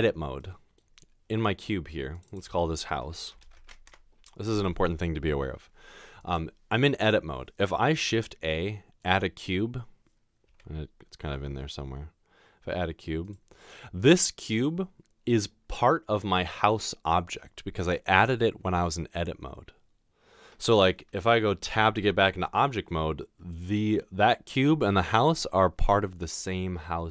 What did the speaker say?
edit mode in my cube here. Let's call this house. This is an important thing to be aware of. I'm in edit mode. If I shift A, add a cube, and it's kind of in there somewhere. If I add a cube, this cube is part of my house object because I added it when I was in edit mode. So like if I go tab to get back into object mode, that cube and the house are part of the same house